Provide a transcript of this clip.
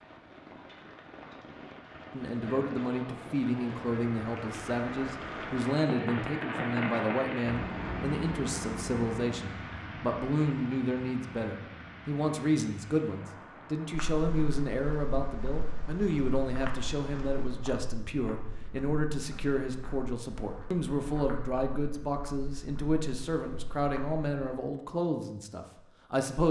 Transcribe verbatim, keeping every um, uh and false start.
and devoted the money to feeding and clothing the helpless savages whose land had been taken from them by the white man in the interests of civilization. But Balloon knew their needs better. He wants reasons, good ones. Didn't you show him he was in error about the bill? I knew you would only have to show him that it was just and pure in order to secure his cordial support. Rooms were full of dry goods boxes, into which his servant was crowding all manner of old clothes and stuff. I suppose